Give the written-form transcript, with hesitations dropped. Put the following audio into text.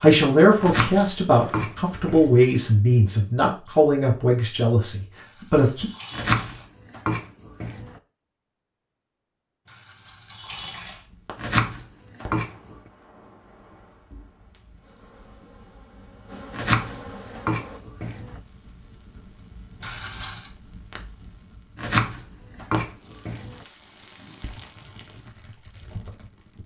I shall therefore cast about for comfortable ways and means of not calling up Weg's jealousy, but of